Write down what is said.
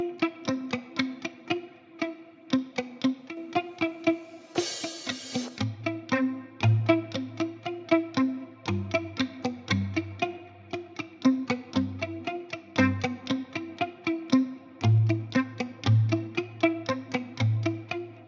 (no speech)